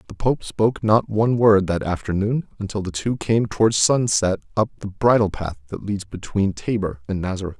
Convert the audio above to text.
The Pope spoke not one word that afternoon until the two came towards sunset up the bridle path that leads between Tabor and Nazareth.